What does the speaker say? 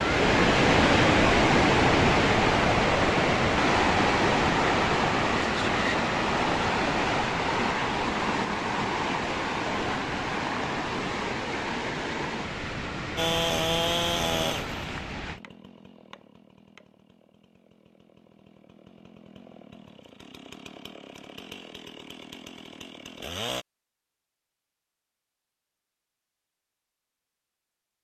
(no speech)